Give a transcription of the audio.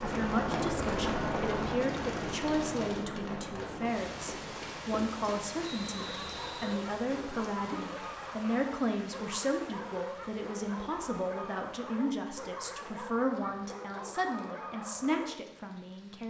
After much discussion, it appeared that the choice lay between two fairies, one called Serpentine and the other Paladine, and their claims were so equal that it was impossible without injustice to prefer one till Nell suddenly and snatched it from me and carried